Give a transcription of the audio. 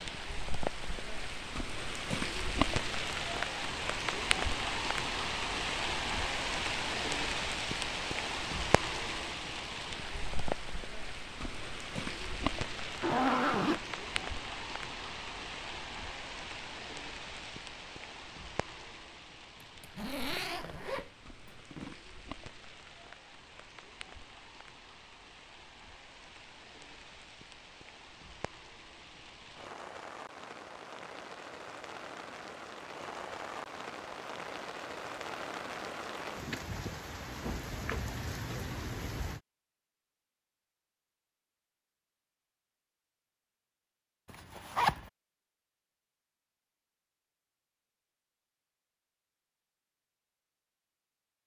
(no speech)